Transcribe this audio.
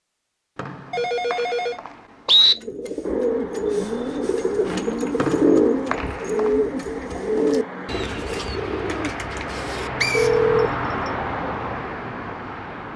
(no speech)